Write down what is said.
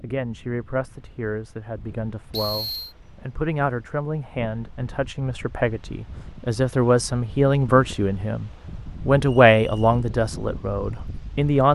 Again she repressed the tears that had begun to flow, and putting out her trembling hand and touching Mr. Peggotty, as if there was some healing virtue in him, went away along the desolate road. In the